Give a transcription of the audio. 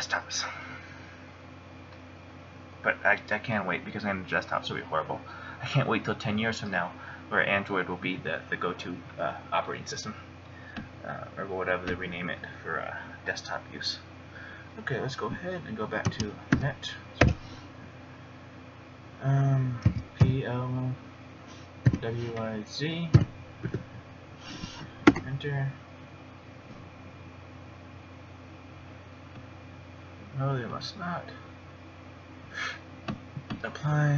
desktops. But I can't wait, because I know desktops will be horrible. I can't wait till 10 years from now where Android will be the go-to operating system, or whatever they rename it for desktop use. Okay, let's go ahead and go back to net. PLWIZ, enter. No, they must not. Apply.